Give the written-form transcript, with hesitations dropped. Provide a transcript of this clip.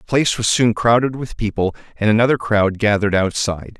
The place was soon crowded with people, and another crowd gathered outside.